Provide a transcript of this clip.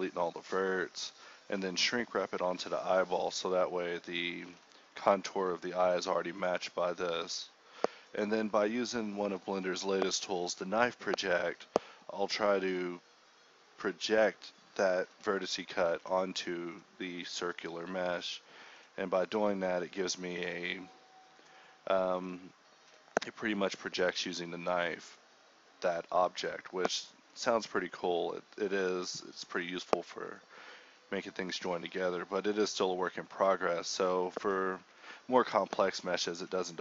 deleting all the verts, and then shrink wrap it onto the eyeball so that way the contour of the eye is already matched by this. And then by using one of Blender's latest tools, the knife project, I'll try to project that vertice cut onto the circular mesh, and by doing that it gives me it pretty much projects using the knife that object, which sounds pretty cool. It's pretty useful for making things join together, but it is still a work in progress. So for more complex meshes, it doesn't